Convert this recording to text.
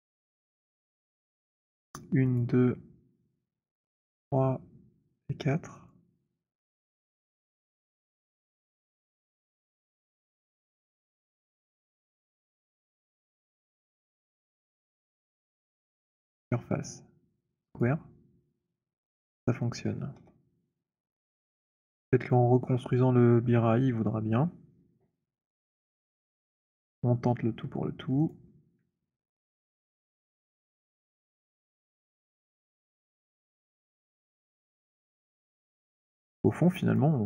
1, 2, 3 et 4. Surface. Square. Ça fonctionne. Peut-être qu'en reconstruisant le birail, il voudra bien. On tente le tout pour le tout. Au fond, finalement,